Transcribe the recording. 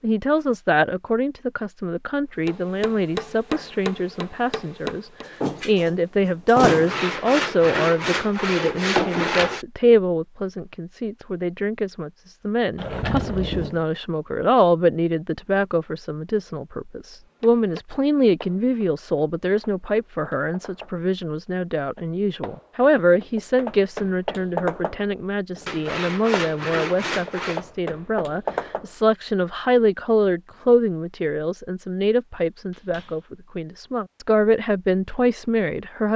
He tells us that, according to the custom of the country, the landladies sup with strangers and passengers, and, if they have daughters, these also are of the company that entertain the guests at table with pleasant conceits, where they drink as much as the men. Possibly she was not a smoker at all, but needed the tobacco for some medicinal purpose. The woman is plainly a convivial soul, but there is no pipe for her, and such provision was no doubt unusual. However, he sent gifts in return to her Britannic Majesty, and among them were a West African state umbrella, a selection of highly coloured clothing materials, and some native pipes and tobacco for the Queen to smoke. Scarlett had been twice married. Her